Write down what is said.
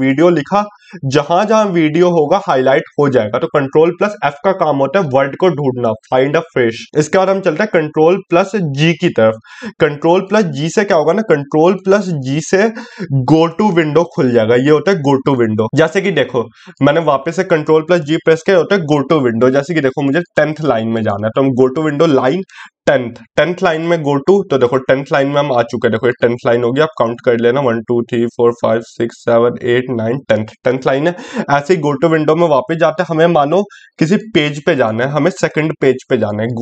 Video लिखा, जहां जहां वीडियो होगा हाईलाइट हो जाएगा। तो Ctrl+F का काम होता है वर्ड को ढूंढना, फाइंड अ फिश। इसके बाद हम चलते हैं Ctrl+G की तरफ। Ctrl+G से क्या होगा ना, Ctrl+G से गो टू विंडो खुल जाएगा। ये होता है गो टू विंडो। जैसे कि देखो मैंने वापस से Ctrl+G प्रेस किया, होता है गो टू विंडो। जैसे कि देखो मुझे 10th लाइन में जाना है, तो हम go to window line 10th line में गो टू। तो देखो 10th लाइन में हम आ चुके हैं। देखो ये 10th लाइन होगी, आप काउंट कर लेना 1 2 3 4 5 6 7 8 9 10th लाइन है। ऐसे ही गो टू विंडो में वापस जाते हैं। हमें मानो किसी पेज पे जाना है, हमें सेकंड पेज पे जाना है।